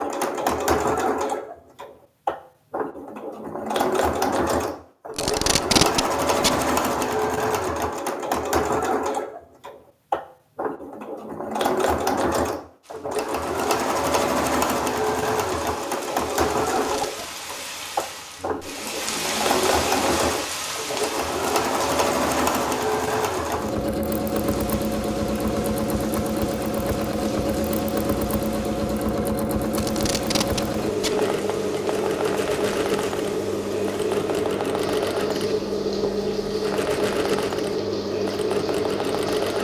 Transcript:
(no speech)